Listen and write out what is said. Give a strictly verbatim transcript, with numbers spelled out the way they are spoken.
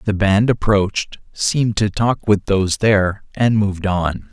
The band approached, seemed to talk with those there, and moved on.